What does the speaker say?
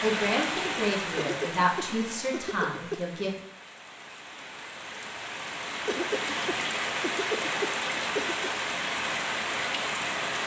A rancid grape year without tooths or tongue, you'll give